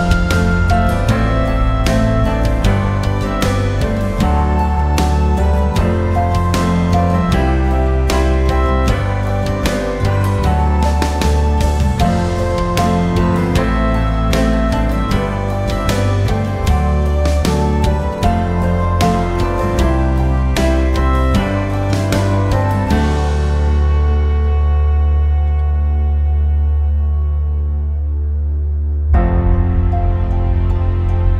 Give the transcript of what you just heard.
(no speech)